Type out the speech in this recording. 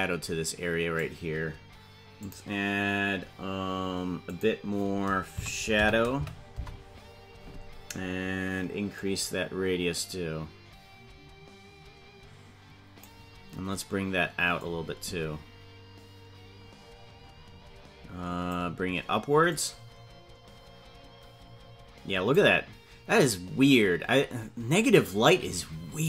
shadow to this area right here. Let's add a bit more shadow and increase that radius too. And let's bring that out a little bit too. Bring it upwards. Yeah, look at that. That is weird. Negative light is weird.